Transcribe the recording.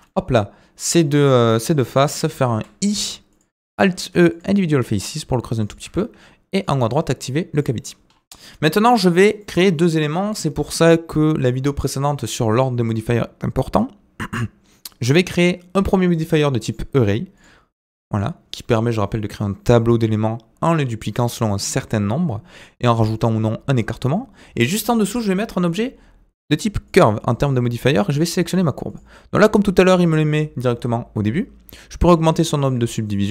hop là, ces deux faces, faire un I, Alt E, Individual Faces pour le creuser un tout petit peu, et en haut à droite, activer le Cavity. Maintenant, je vais créer deux éléments, c'est pour ça que la vidéo précédente sur l'ordre des modifiers est important. Je vais créer un premier modifier de type Array, voilà, qui permet, je rappelle, de créer un tableau d'éléments en le dupliquant selon un certain nombre, et en rajoutant ou non un écartement. Et juste en dessous, je vais mettre un objet de type curve en termes de modifier, et je vais sélectionner ma courbe. Donc là, comme tout à l'heure, il me le met directement au début. Je pourrais augmenter son nombre de subdivisions.